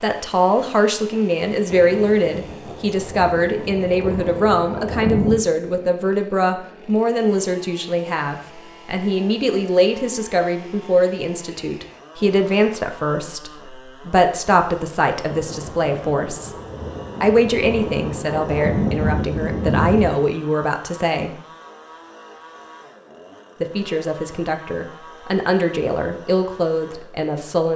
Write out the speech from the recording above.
That tall, harsh-looking man is very learned. He discovered, in the neighborhood of Rome, a kind of lizard with a vertebra more than lizards usually have, and he immediately laid his discovery before the Institute. He had advanced at first, but stopped at the sight of this display of force. "I wager anything," said Albert, interrupting her, "that I know what you were about to say." The features of his conductor, an under-jailer, ill-clothed and of sullen